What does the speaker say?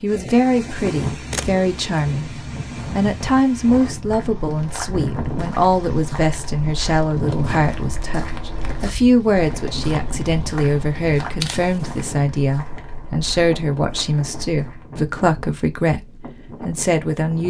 He was very pretty, very charming, and at times most lovable and sweet when all that was best in her shallow little heart was touched. A few words which she accidentally overheard confirmed this idea, and showed her what she must do, with a cluck of regret, and said with unusual